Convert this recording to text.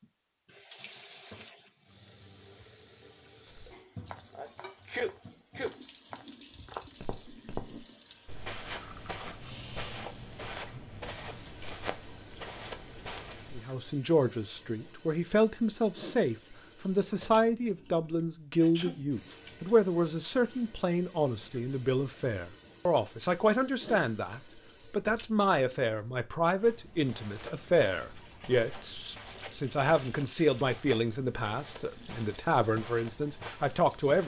Shoot! Shoot! The house in George's Street, where he felt himself safe from the society of Dublin's gilded youth, but where there was a certain plain honesty in the bill of fare. Office, I quite understand that, but that's my affair, my private, intimate affair. Yet, since I haven't concealed my feelings in the past, in the tavern, for instance, I've talked to everyone.